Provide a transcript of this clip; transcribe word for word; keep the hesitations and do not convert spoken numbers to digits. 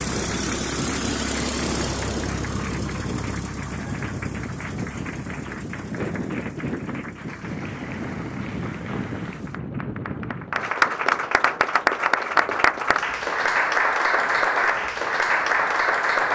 (no speech)